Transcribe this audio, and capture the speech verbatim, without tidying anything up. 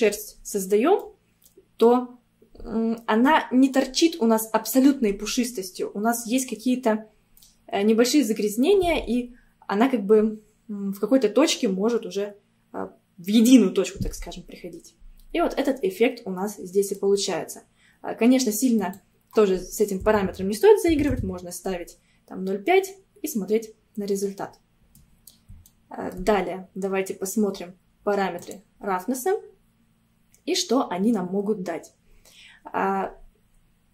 шерсть создаем, то она не торчит у нас абсолютной пушистостью. У нас есть какие-то небольшие загрязнения, и она как бы в какой-то точке может уже в единую точку, так скажем, приходить. И вот этот эффект у нас здесь и получается. Конечно, сильно тоже с этим параметром не стоит заигрывать, можно ставить там ноль целых пять десятых и смотреть на результат. Далее давайте посмотрим параметры roughness и что они нам могут дать.